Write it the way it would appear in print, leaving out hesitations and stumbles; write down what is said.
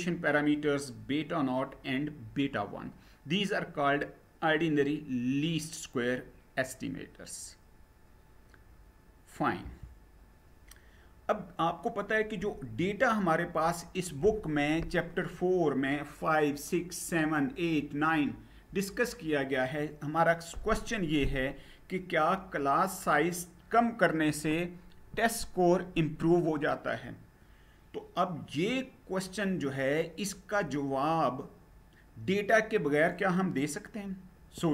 parameters beta naught and beta 1. These are called ordinary least square estimators. Fine. अब आपको पता है कि जो डेटा हमारे पास इस बुक में चैप्टर 4 में 5, 6, 7, 8, 9 डिस्कस किया गया है. हमारा क्वेश्चन ये है कि क्या क्लास साइज कम करने से टेस्ट स्कोर इम्प्रूव हो जाता है. तो अब ये क्वेश्चन जो है इसका जवाब डेटा के बगैर क्या हम दे सकते हैं?